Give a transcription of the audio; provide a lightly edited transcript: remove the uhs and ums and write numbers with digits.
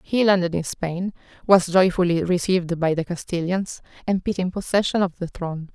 He landed in Spain, was joyfully received by the Castilians, and put in possession of the throne.